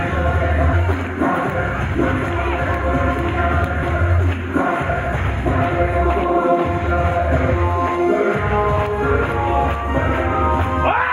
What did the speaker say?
(no speech)